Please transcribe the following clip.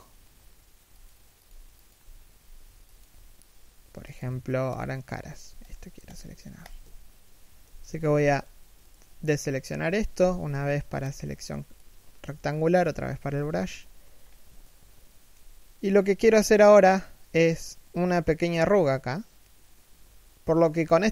Por ejemplo, ahora en caras. Esto quiero seleccionar. Así que voy a deseleccionar esto. Una vez para selección rectangular, otra vez para el brush. Y lo que quiero hacer ahora es una pequeña arruga acá. Por lo que con